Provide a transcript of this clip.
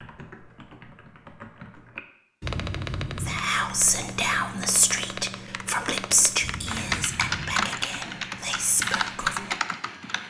The house and down the street, from lips to ears and back again, they spoke of